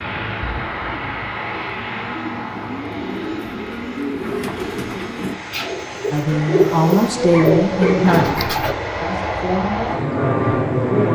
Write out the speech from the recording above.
Almost daily in time.